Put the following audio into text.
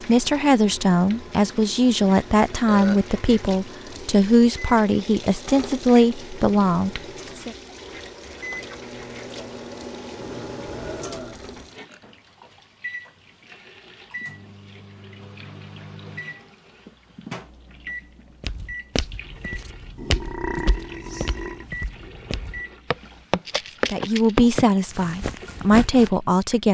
Mr. Heatherstone, as was usual at that time with the people to whose party he ostensibly belonged, that you will be satisfied. My table altogether